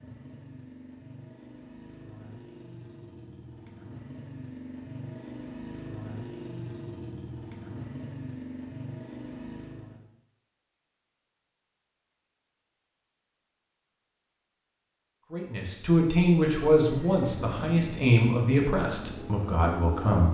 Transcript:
Greatness to attain which was once the highest aim of the oppressed, of God will come.